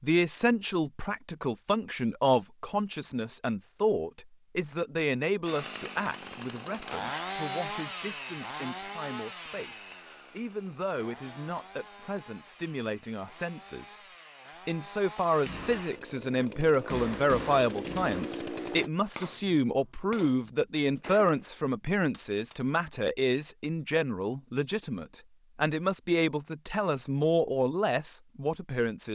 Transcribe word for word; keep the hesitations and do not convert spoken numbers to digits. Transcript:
The essential practical function of consciousness and thought is that they enable us to act with reference to what is distant in time or space, even though it is not at present stimulating our senses. Insofar as physics is an empirical and verifiable science, it must assume or prove that the inference from appearances to matter is, in general, legitimate, and it must be able to tell us more or less what appearances